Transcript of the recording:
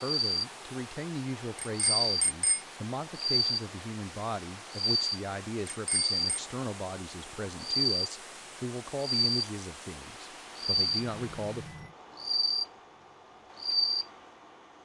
Further, to retain the usual phraseology, the modifications of the human body, of which the ideas represent external bodies as present to us, we will call the images of things, but they do not recall the